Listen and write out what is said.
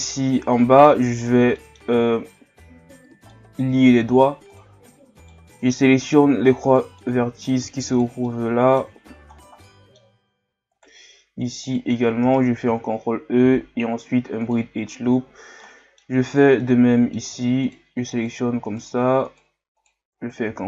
ici en bas, je vais lier les doigts. Je sélectionne les croix vertices qui se retrouvent là. Ici également, je fais un CTRL E et ensuite un Bridge Edge Loop. Je fais de même ici, je sélectionne comme ça, je fais un